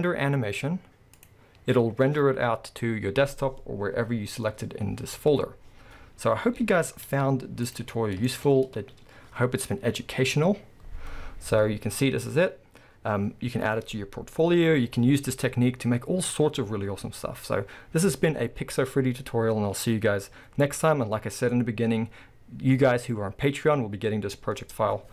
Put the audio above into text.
render animation, it'll render it out to your desktop or wherever you selected in this folder. So I hope you guys found this tutorial useful. I hope it's been educational. So you can see this is it. You can add it to your portfolio. You can use this technique to make all sorts of really awesome stuff. So this has been a Pixo 3D tutorial, and I'll see you guys next time. And like I said in the beginning, you guys who are on Patreon will be getting this project file